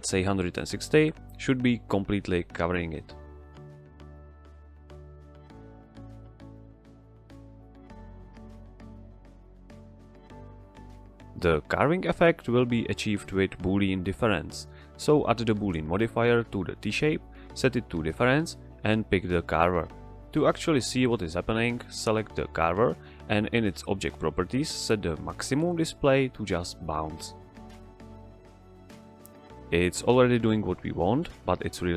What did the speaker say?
say 160, should be completely covering it. The carving effect will be achieved with Boolean difference, so add the Boolean modifier to the T-shape, set it to difference and pick the carver. To actually see what is happening, select the carver and in its object properties set the maximum display to just bounce. It's already doing what we want, but it's really